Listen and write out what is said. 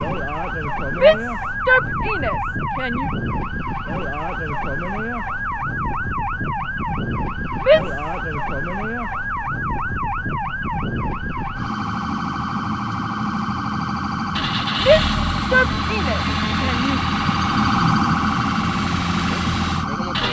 Mr. Penis, can you... Mr. Penis, can you...